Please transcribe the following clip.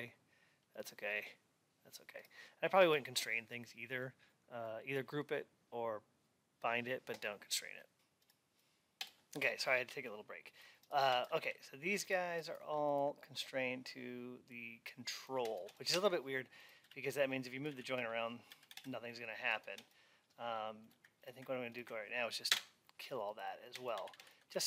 That's okay. That's okay. I probably wouldn't constrain things either. Either group it or bind it, but don't constrain it. Okay, sorry, I had to take a little break. Okay, so these guys are all constrained to the control, which is a little bit weird because that means if you move the joint around, nothing's going to happen. I think what I'm going to do right now is just kill all that as well.